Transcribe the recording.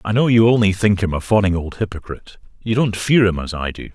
I know you only think him a fawning old hypocrite. You don't fear him as I do.